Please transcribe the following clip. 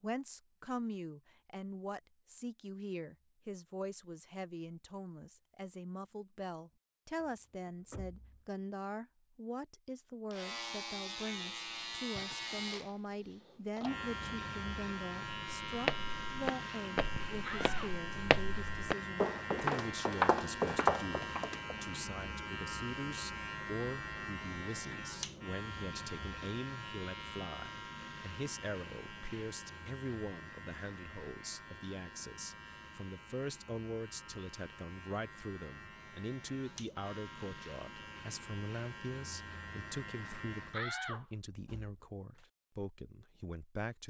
Whence come you, and what seek you here?" His voice was heavy and toneless as a muffled bell. "Tell us then," said Gundhar, "what is the word that thou bringest to us from the Almighty?" Then the chieftain Gundhar struck the earth with his spear and gave his decision. "The thing which you are disposed to do, to side with the suitors or with Ulysses. When he had taken aim, he let fly, and his arrow pierced every one of the handle holes of the axes, from the first onwards till it had gone right through them, and into the outer courtyard, as from Melanthius, and took him through the cloister into the inner court. Spoken, he went back to